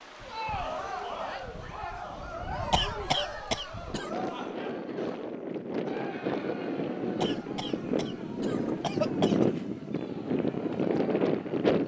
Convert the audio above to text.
(no speech)